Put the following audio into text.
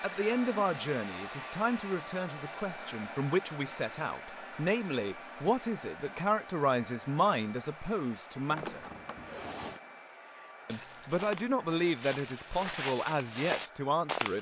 At the end of our journey, it is time to return to the question from which we set out, namely, what is it that characterizes mind as opposed to matter? But I do not believe that it is possible as yet to answer it